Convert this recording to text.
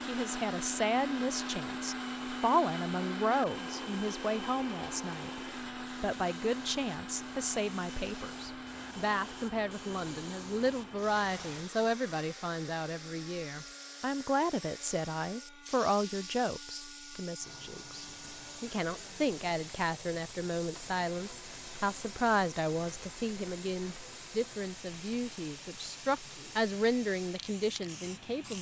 He has had a sad mischance, fallen among rogues in his way home last night, but by good chance has saved my papers. Bath, compared with London, has little variety, and so everybody finds out every year. I'm glad of it, said I, for all your jokes, to Mrs. Jewkes. You cannot think, added Catherine, after a moment's silence, how surprised I was to see him again. Difference of beauties which struck me as rendering the conditions incapable